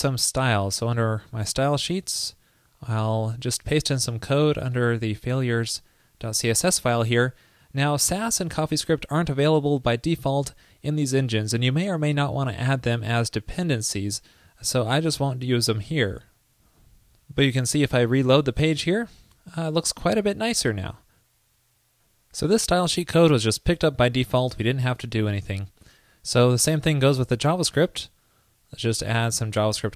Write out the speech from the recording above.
some styles. So under my style sheets, I'll just paste in some code under the failures.css file here. Now, Sass and CoffeeScript aren't available by default in these engines, and you may or may not want to add them as dependencies, so I just won't use them here. But you can see if I reload the page here, it looks quite a bit nicer now. So this style sheet code was just picked up by default. We didn't have to do anything. So the same thing goes with the JavaScript. Let's just add some JavaScript